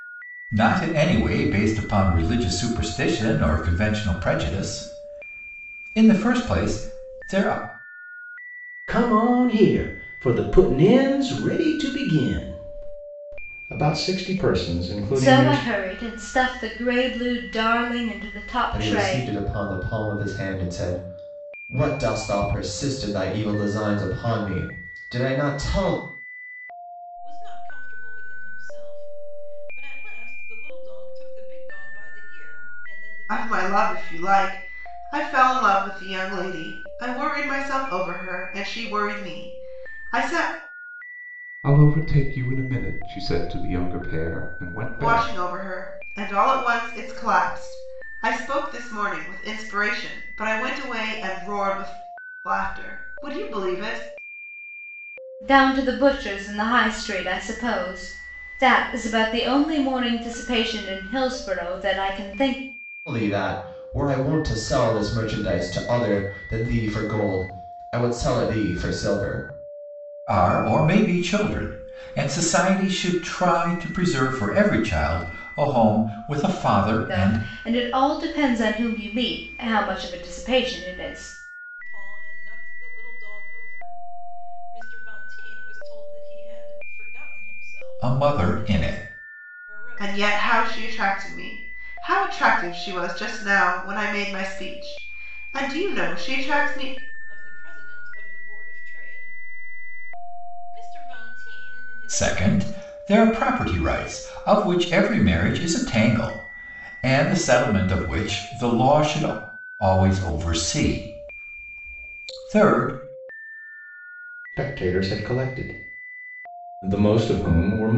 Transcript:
not in any way based upon religious superstition or conventional prejudice. In the first place, there are... Come on here, for the putting-in's ready to begin. About 60 persons, including... So I hurried and stuffed the gray-blue darling into the top tray. And he received it upon the palm of his hand and said, What dost thou persist in thy evil designs upon me? Did I not tell... Was not comfortable within himself. But at last the little dog took the big dog by the ear, and then the... I've my love, if you like. I fell in love with the young lady. I worried myself over her, and she worried me. I sat... I'll overtake you in a minute, she said to the younger pair, and went back. Watching over her, and all at once it's collapsed. I spoke this morning with inspiration, but I went away and roared with laughter. Would you believe it? Down to the butcher's in the High Street, I suppose. That is about the only morning dissipation in Hillsborough that I can think. Only that, were I wont to sell this merchandise to other than thee for gold, I would sell it thee for silver. Are, or may be, children, and society should try to preserve for every child a home with a father and it all depends on whom you meet and how much of a dissipation it is. Paw and knocked the little dog over. Mr. Bonteen was told that he had forgotten himself. A mother in it. And yet how she attracted me. How attractive she was just now when I made my speech. And do you know, she attracts me... Second, there are property rights, of which every marriage is a tangle, and the settlement of which the law should always oversee. Third, spectators had collected, the most of whom were